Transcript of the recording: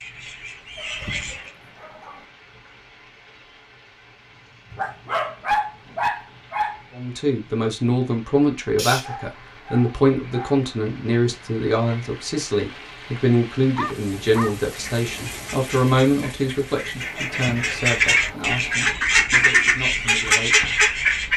The most northern promontory of Africa and the point of the continent nearest to the island of Sicily had been included in the general devastation. After a moment or two's reflection, he turned to Serpo and asked him whether it was not the Middle Ages.